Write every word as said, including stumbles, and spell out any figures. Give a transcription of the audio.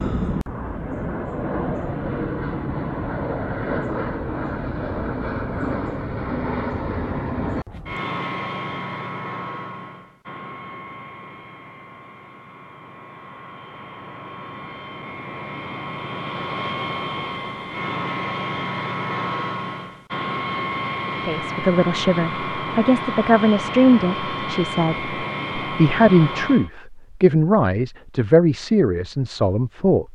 With a little shiver. I guess that the governess dreamed it, she said. He had in truth given rise to very serious and solemn thoughts.